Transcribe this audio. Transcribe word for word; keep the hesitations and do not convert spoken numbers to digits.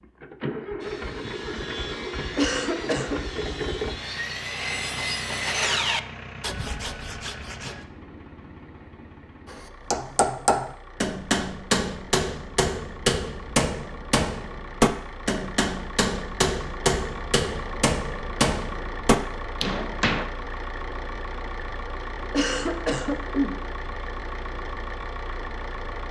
(no speech)